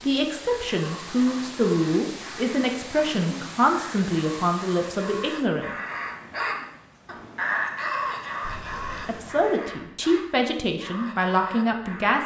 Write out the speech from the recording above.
The exception proves the rule is an expression constantly upon the lips of the ignorant. Absurdity. Cheap vegetation, by locking up gas